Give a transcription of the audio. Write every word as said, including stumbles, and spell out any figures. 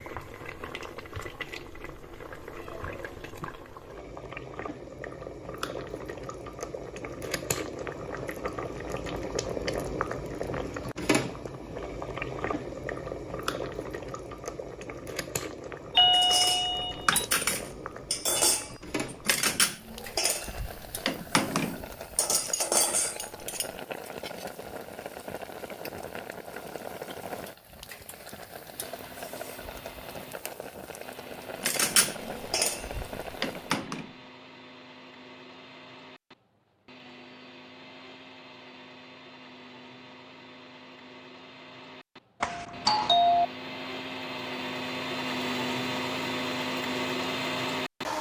(no speech)